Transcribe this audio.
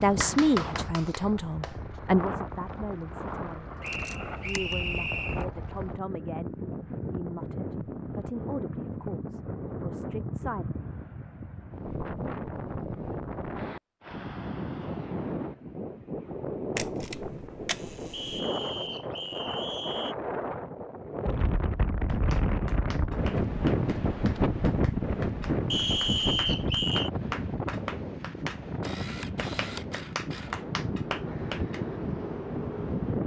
Now Smee had found the tom-tom, and was at that moment sitting on it. "You will not hear the tom-tom again," he muttered, but inaudibly, of course, for strict silence.